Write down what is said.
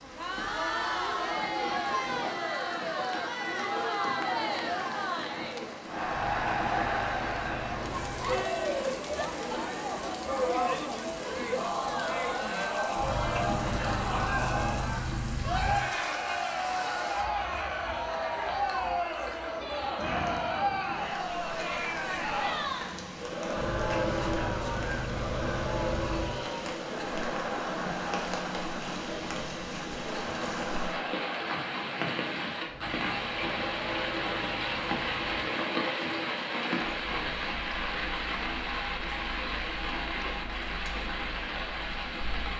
(no speech)